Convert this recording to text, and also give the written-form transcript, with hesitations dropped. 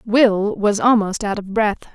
Will was almost out of breath.